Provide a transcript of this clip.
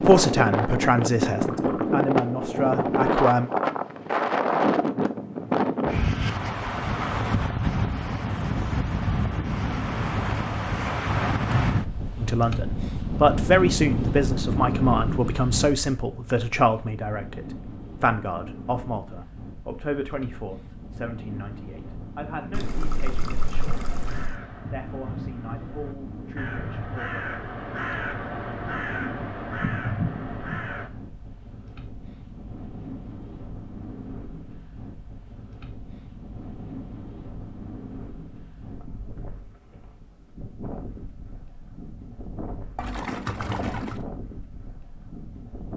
Forsitan per transit est, anima nostra aquam to London, but very soon the business of my command will become so simple that a child may direct it. Vanguard, off Malta, October 24th, 1798. I've had no communication with the shore, therefore have seen neither Hall, Troubridge, nor Brooklyn.